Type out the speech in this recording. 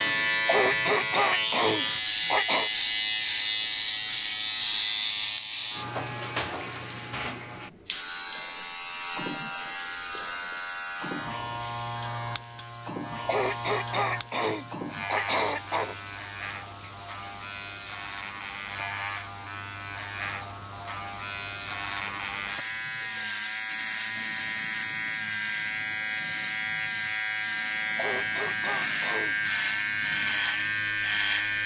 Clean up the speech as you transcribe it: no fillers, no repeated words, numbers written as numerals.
(no speech)